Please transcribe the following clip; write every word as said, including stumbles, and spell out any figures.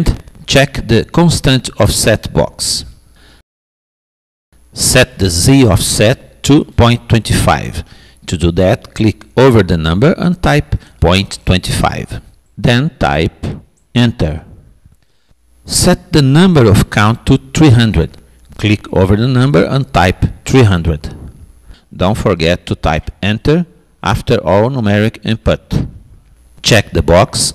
check the constant offset box. Set the Z offset to zero point two five. To do that, click over the number and type zero point two five. Then type Enter. Set the number of count to three hundred. Click over the number and type three hundred. Don't forget to type Enter after all numeric input. Check the box